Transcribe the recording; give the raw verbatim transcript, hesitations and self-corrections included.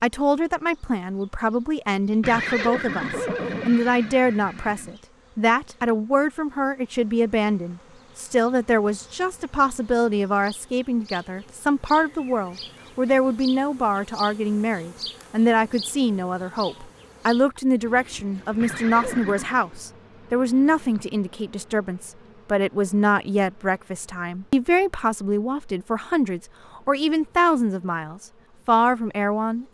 I told her that my plan would probably end in death for both of us, and that I dared not press it. That, at a word from her, it should be abandoned. Still, that there was just a possibility of our escaping together to some part of the world where there would be no bar to our getting married, and that I could see no other hope. I looked in the direction of Mister Nosnibor's house. There was nothing to indicate disturbance, but it was not yet breakfast time. He very possibly wafted for hundreds or even thousands of miles, far from Erewhon